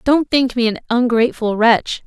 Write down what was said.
Don't think me an ungrateful wretch.